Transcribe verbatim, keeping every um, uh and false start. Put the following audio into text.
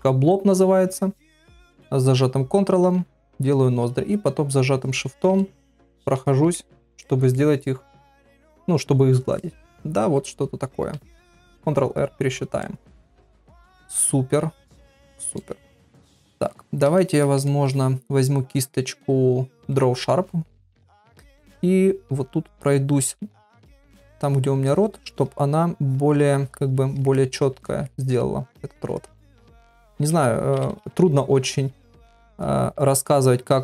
каблот называется. С зажатым контролом делаю ноздри. И потом зажатым шифтом прохожусь, чтобы сделать их, ну, чтобы их сгладить. Да, вот что-то такое. контрол-эр пересчитаем. Супер. Супер. Так, давайте я, возможно, возьму кисточку Draw Sharp. И вот тут пройдусь там, где у меня рот, чтобы она более, как бы, более четко сделала этот рот. Не знаю, трудно очень рассказывать, как